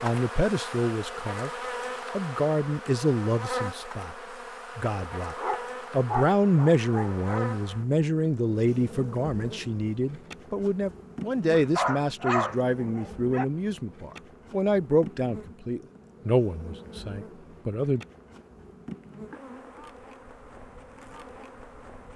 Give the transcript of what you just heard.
On the pedestal was carved, "A garden is a lovesome spot, God wot." A brown measuring worm was measuring the lady for garments she needed, but would never. One day, this master was driving me through an amusement park when I broke down completely. No one was in sight, but other